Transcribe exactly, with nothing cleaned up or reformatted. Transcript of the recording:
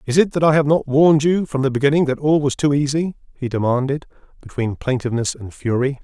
"Is it that I have not warned you from the beginning that all was too easy?" he demanded, between plaintiveness and fury.